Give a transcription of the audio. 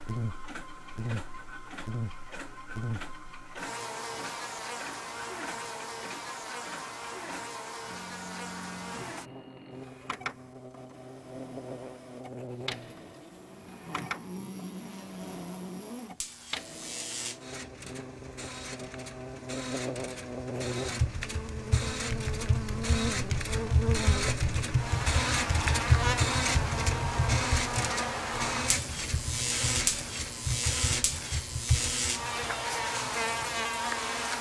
(no speech)